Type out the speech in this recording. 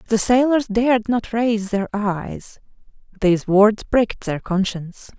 The sailors dared not raise their eyes. These words pricked their conscience.